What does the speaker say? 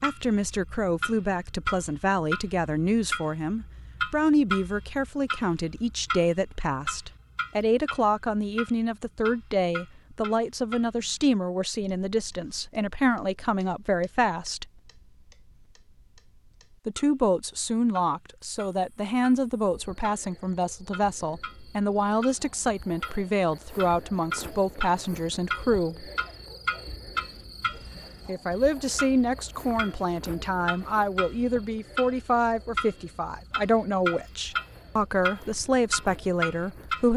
After Mr. Crow flew back to Pleasant Valley to gather news for him, Brownie Beaver carefully counted each day that passed. At 8 o'clock on the evening of the 3rd day, the lights of another steamer were seen in the distance, and apparently coming up very fast. The 2 boats soon locked, so that the hands of the boats were passing from vessel to vessel, and the wildest excitement prevailed throughout amongst both passengers and crew. "If I live to see next corn planting time, I will either be 45 or 55. I don't know which." Walker, the slave speculator, who